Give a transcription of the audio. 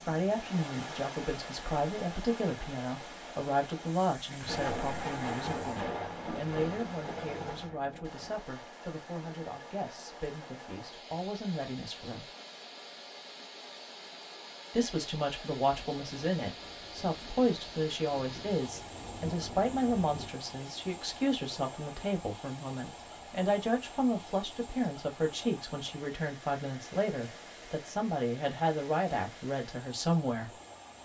Friday afternoon, John Babinski's private and particular piano arrived at the lodge, and he set it promptly in the music room. And later, when the caterers arrived with the supper for the 400-odd guests bidden to feast, all was in readiness for him. This was too much for the watchful Mrs. Innitt, self-poised as she always is, and despite my remonstrances, she excused herself from the table for a moment, and I judged from the flushed appearance of her cheeks when she returned 5 minutes later that somebody had had the riot act read to her somewhere.